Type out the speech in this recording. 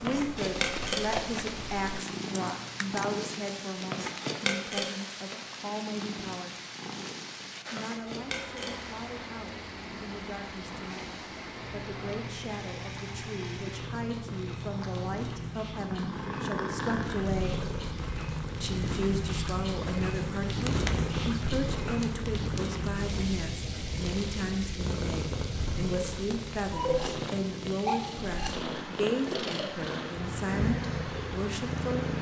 Winfred let his axe drop, bowed his head for a moment in the presence of almighty power. Not a light flittered out in the darkness tonight, but the great shadow of the tree which hides you from the light of heaven shall be swept away. She refused to swallow another parchment and perched on a twig close by the nest many times in the day, and with sleek feathers and lowered crest gazed at her in silent, worshipful